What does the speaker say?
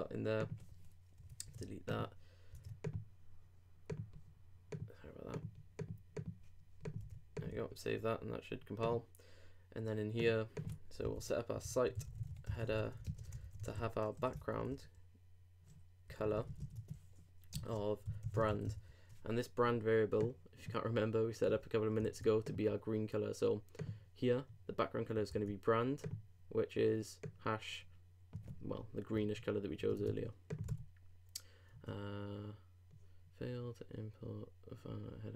in there. Delete that. Sorry about that. There you go, save that and that should compile. And then in here, so we'll set up our site header to have our background color of brand. And this brand variable, if you can't remember, we set up a couple of minutes ago to be our green color. So here, the background color is going to be brand, which is hash, well, the greenish color that we chose earlier. Failed to import header.